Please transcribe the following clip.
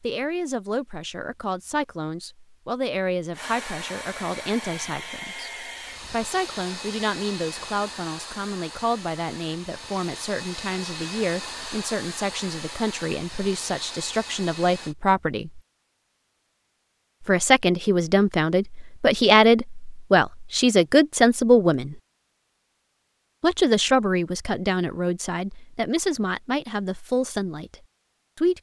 The areas of low pressure are called cyclones, while the areas of high pressure are called anticyclones. By cyclones, we do not mean those cloud funnels commonly called by that name that form at certain times of the year in certain sections of the country and produce such destruction of life and property. For a second he was dumbfounded, but he added, "Well, she's a good, sensible woman." Much of the shrubbery was cut down at roadside that Mrs. Mott might have the full sunlight. Sweet,